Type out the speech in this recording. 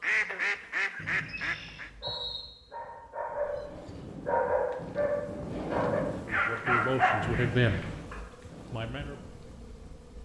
What their emotions would have been. My manner